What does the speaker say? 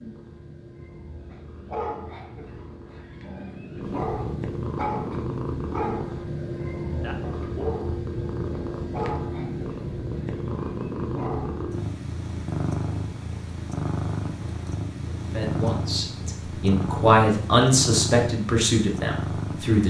Fed once in quiet, unsuspected pursuit of them through the